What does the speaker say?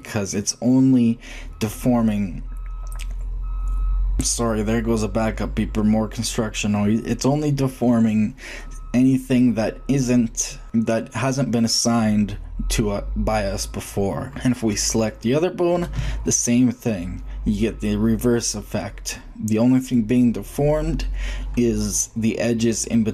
because it's only deforming. Sorry, there goes a backup beeper, more construction noise. It's only deforming anything that hasn't been assigned to by us before. And if we select the other bone, the same thing. You get the reverse effect. The only thing being deformed is the edges in between.